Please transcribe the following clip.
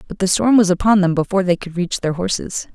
but the storm was upon them before they could reach their horses.